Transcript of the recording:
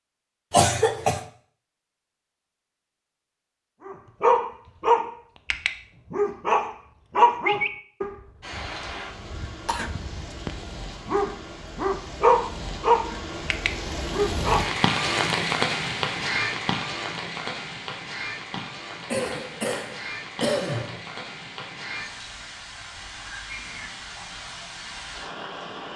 (no speech)